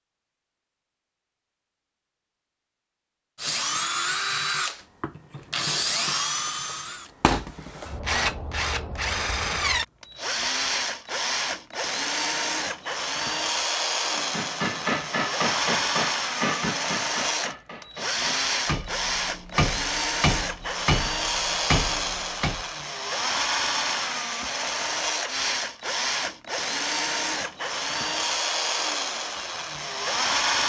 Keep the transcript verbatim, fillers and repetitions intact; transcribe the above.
(no speech)